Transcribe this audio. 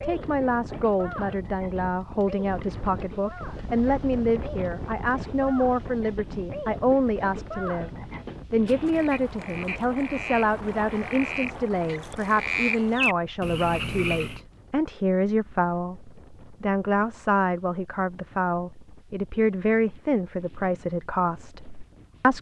"Take my last gold," muttered Danglars, holding out his pocketbook, "and let me live here. I ask no more for liberty. I only ask to live." "Then give me a letter to him and tell him to sell out without an instant's delay. Perhaps even now I shall arrive too late. And here is your fowl." Danglars sighed while he carved the fowl. It appeared very thin for the price it had cost.